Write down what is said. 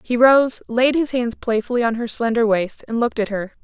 He rose, laid his hands playfully on her slender waist, and looked at her.